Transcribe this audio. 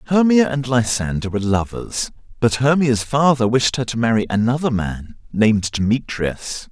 Hermia and Lysander were lovers, but Hermia's father wished her to marry another man named Demetrius.